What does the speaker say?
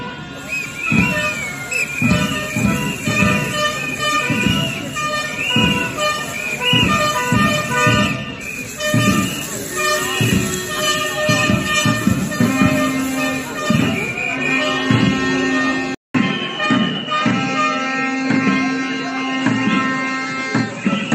(no speech)